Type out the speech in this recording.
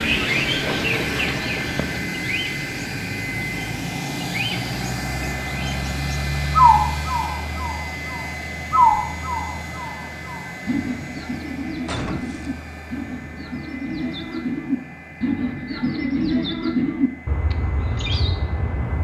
(no speech)